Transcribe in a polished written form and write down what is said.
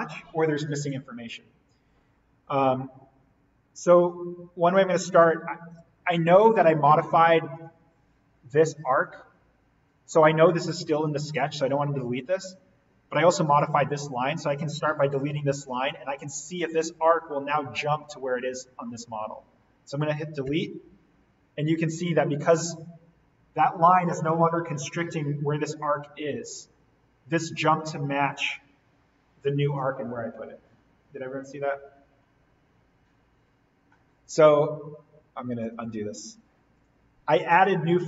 or there's missing information. So one way I'm going to start, I know that I modified this arc. So I know this is still in the sketch, so I don't want to delete this. But I also modified this line, so I can start by deleting this line, and I can see if this arc will now jump to where it is on this model. So I'm going to hit delete, and you can see that because that line is no longer constricting where this arc is, this jumped to match the new arc and where I put it. Did everyone see that? So I'm going to undo this. I added new